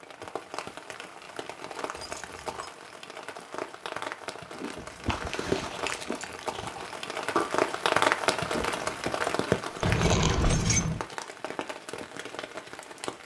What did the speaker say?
(no speech)